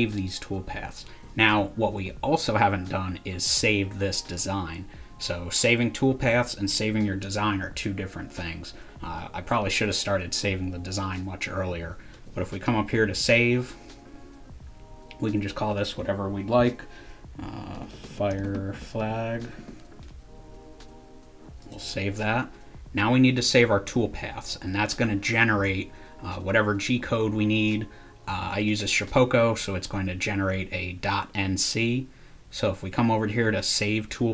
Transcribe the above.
these toolpaths. Now, what we also haven't done is save this design. So saving toolpaths and saving your design are two different things. I probably should have started saving the design much earlier, but if we come up here to save, we can just call this whatever we'd like. Fire flag. We'll save that. Now we need to save our toolpaths, and that's going to generate whatever G-code we need. I use a Shapeoko, so it's going to generate a .nc. So if we come over here to save tool